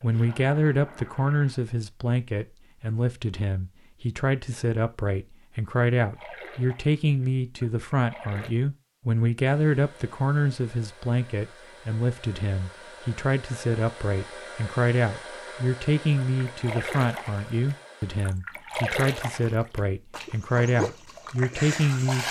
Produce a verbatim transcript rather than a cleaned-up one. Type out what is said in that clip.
When we gathered up the corners of his blanket and lifted him, he tried to sit upright and cried out, "You're taking me to the front, aren't you?" When we gathered up the corners of his blanket and lifted him, he tried to sit upright and cried out, "You're taking me to the front, aren't you?" Him. He tried to sit upright and cried out, "You're taking me